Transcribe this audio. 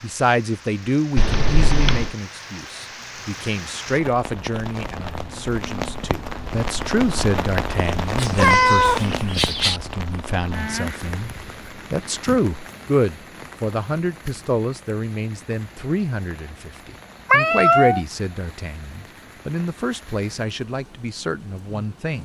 Besides, if they do, we can easily make an excuse. We came straight off a journey and are insurgents too. That's true, said D'Artagnan, then first thinking of the costume he found himself in. That's true. Good. For the 100 pistoles, there remains then 350. I'm quite ready, said D'Artagnan. But in the first place, I should like to be certain of one thing.